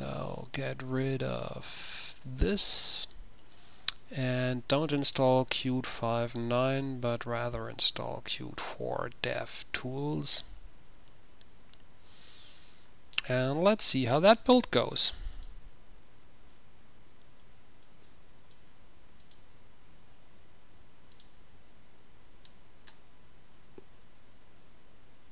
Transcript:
I'll get rid of this. And don't install Qt 5.9, but rather install Qt 4 Dev Tools. And let's see how that build goes.